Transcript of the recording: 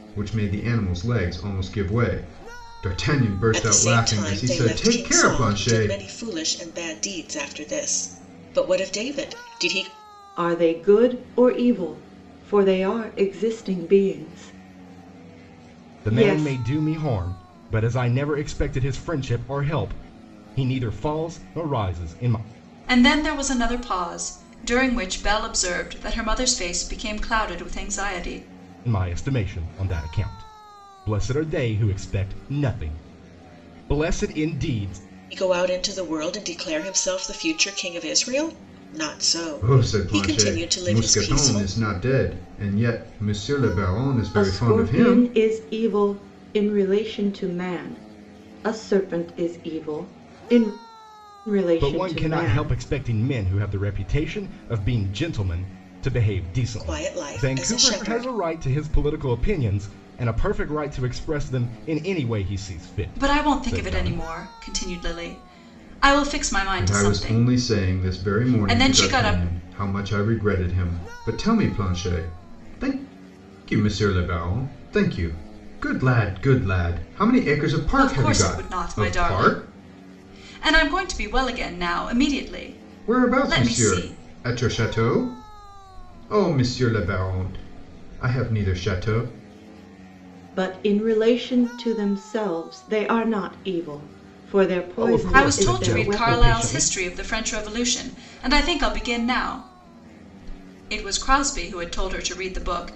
which made the animal's legs almost give way. D'Artagnan burst out laughing as he said, "Take care, Planchet!" did many foolish and bad deeds after this. But what of David? Did he... Are they good or evil? For they are existing beings. The man may do me harm, but as I never expected his friendship or help, he neither falls nor rises in my... And then there was another pause, during which Belle observed that her mother's face became clouded with anxiety. In my estimation on that account. Blessed are they who expect nothing. Blessed indeed. He go out into the world and declare himself the future king of Israel? Not so. Oh, said Planchet, he continued to live his peaceful... is not dead, and yet Monsieur le Baron is very fond of him. A scorpion is evil in relation to man. A serpent is evil in relation to man. But one cannot help expecting men who have the reputation of being gentlemen to behave decently. Quiet life Vancouver has a right to his political opinions, and a perfect right to express them in any way he sees fit. But I won't think of it anymore, continued Lily. I will fix my mind to something. I was only saying this very morning and then she got up how much I regretted him. But tell me, Planchet. Thank you, Monsieur le Baron. Thank you. Good lad, good lad. How many acres of park have you got? Of course it would not, my darling. Park? And I'm going to be well again now, immediately. Whereabouts, Monsieur? Let me see. At your chateau? Oh, Monsieur le Baron, I have neither chateau. But in relation to themselves, they are not evil. For their poison. I was told to read Carlyle's History of the French Revolution, and I think I'll begin now. It was Crosby who had told her to read the book,